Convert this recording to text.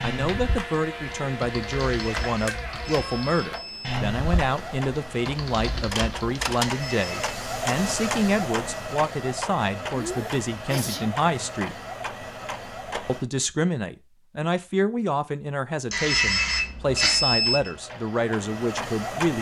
I know that the verdict returned by the jury was one of willful murder. Then I went out into the fading light of that brief London day, and seeking Edwards, walked at his side towards the busy Kensington High Street. To discriminate, and I fear we often, in our hesitation, place aside letters, the writers of which could really